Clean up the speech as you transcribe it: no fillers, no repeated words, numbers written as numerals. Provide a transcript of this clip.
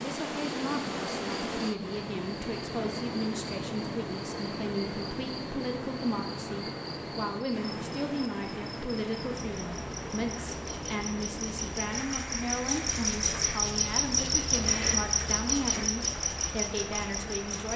This appears marvellous in our familiar hymn to expose the administration's weakness in claiming complete political democracy while women were still denied their political freedom. And Miss Lucy Branham of Maryland and Mrs. Pauline Adams of Virginia marched down the avenue, their gay banners waving joyfully